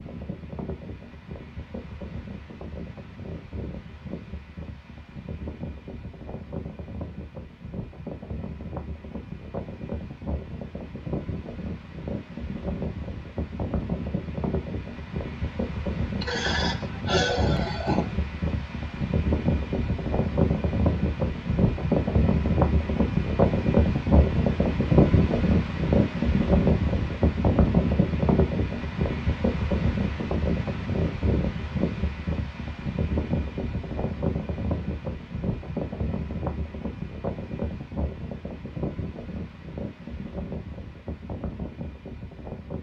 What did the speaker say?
(no speech)